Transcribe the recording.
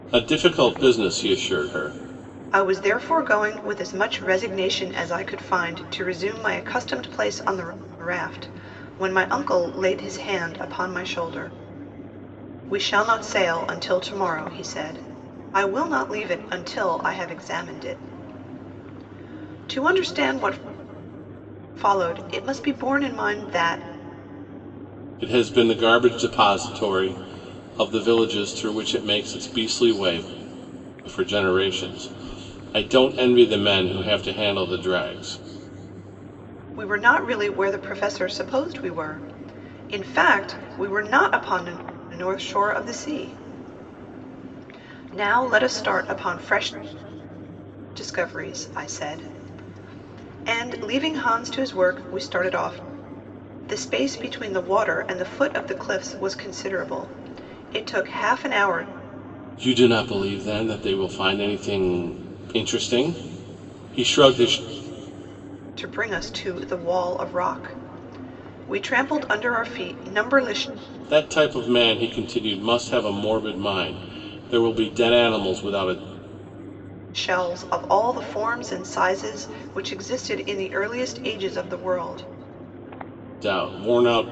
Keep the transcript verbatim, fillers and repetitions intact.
A difficult business, he assured her. I was therefore going with as much resignation as I could find to resume my accustomed place on the raft, when my uncle laid his hand upon my shoulder. We shall not sail until tomorrow, he said. I will not leave it until I have examined it. To understand what followed, it must be borne in mind that it has been the garbage depository of the villages through which it makes its beastly way for generations. I don't envy the men who have to handle the drags. We were not really where the professor supposed we were. In fact, we were not upon the north shore of the sea. Now let us start upon fresh discoveries, I said. And leaving Hans to his work, we started off. The space between the water and the foot of the cliffs was considerable. It took half an hour. You do not believe, then, that they will find anything interesting? He shrugged his sh- to bring us to the wall of rock. We trampled under our feet numberless sh- That type of man, he continued, must have a morbid mind. There will be dead animals without a shells of all the forms and sizes which existed in the earliest ages of the world. Doubt, worn out